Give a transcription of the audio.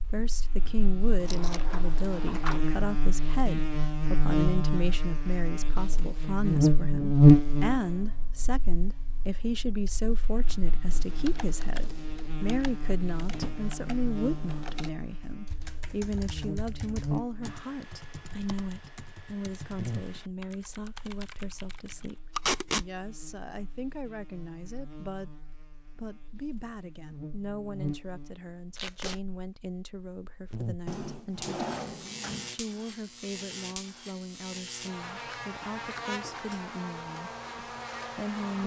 First, the King would, in all probability, cut off his head upon an intimation of Mary's possible fondness for him; and, second, if he should be so fortunate as to keep his head, Mary could not, and certainly would not, marry him, even if she loved him with all her heart. I know it." And with this consolation, Mary softly wept herself to sleep. "Yes, I think I recognize it, but be bad again." No one interrupted her until Jane went in to robe her for the night and to bed. She wore her favorite long flowing outer sleeve, without the close fitting inner one. Then her